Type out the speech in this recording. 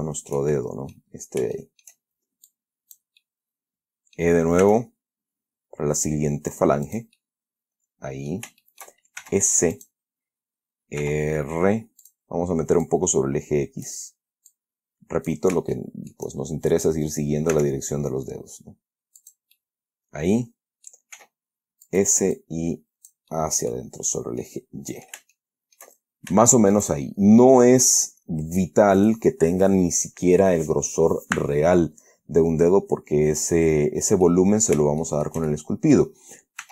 nuestro dedo, ¿no? Este de ahí. De nuevo, para la siguiente falange. Ahí. S. R. Vamos a meter un poco sobre el eje X. Repito, lo que pues, nos interesa es ir siguiendo la dirección de los dedos, ¿no? Ahí. S y hacia adentro sobre el eje Y. Más o menos ahí. No es vital que tengan ni siquiera el grosor real de un dedo porque ese volumen se lo vamos a dar con el esculpido.